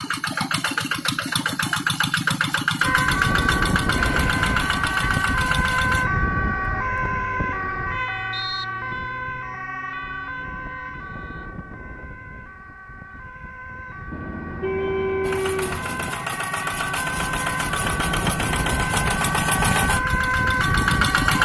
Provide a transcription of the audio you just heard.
(no speech)